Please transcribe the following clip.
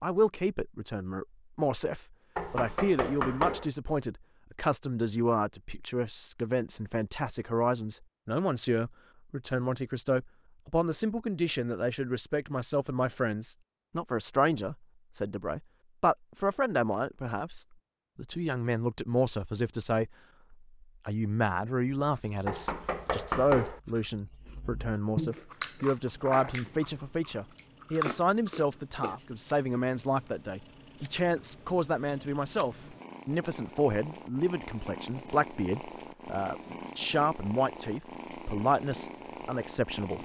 "I will keep it," returned Morcerf, "but I fear that you will be much disappointed, accustomed as you are to picturesque events and fantastic horizons." "No, monsieur," returned Monte Cristo, "upon the simple condition that they should respect myself and my friends." "Not for a stranger," said Debray, "but for a friend I might, perhaps." The two young men looked at Morcerf as if to say, "Are you mad, or are you laughing at us?" "Just so, Lucien," returned Morcerf. "You have described him feature for feature. He had assigned himself the task of saving a man's life that day, and chance caused that man to be myself. Magnificent forehead, livid complexion, black beard, sharp and white teeth, politeness unexceptionable.